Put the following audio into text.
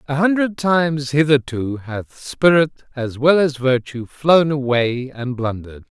100 times hitherto hath spirit as well as virtue flown away and blundered.